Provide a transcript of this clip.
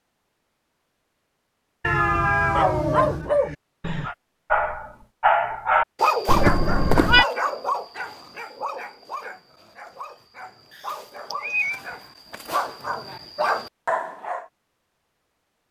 (no speech)